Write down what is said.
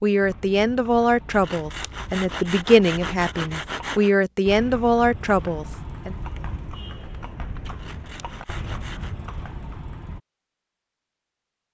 We are at the end of all our troubles, and at the beginning of happiness. We are at the end of all our troubles.